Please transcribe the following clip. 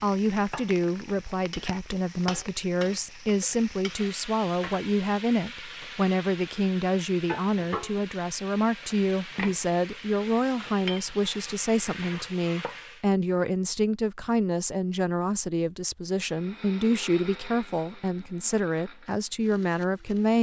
"All you have to do," replied the captain of the musketeers, "is simply to swallow what you have in it, whenever the King does you the honour to address a remark to you." He said, "Your Royal Highness wishes to say something to me, and your instinctive kindness and generosity of disposition induce you to be careful and considerate as to your manner of conveying it.